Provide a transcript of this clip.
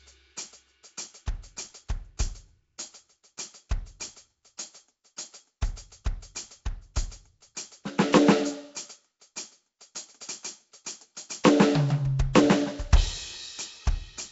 (no speech)